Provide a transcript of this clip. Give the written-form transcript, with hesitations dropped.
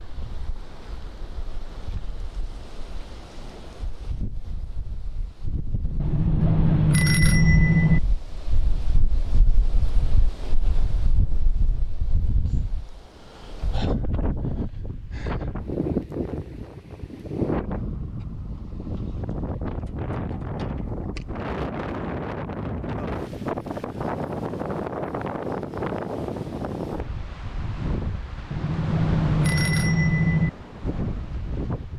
(no speech)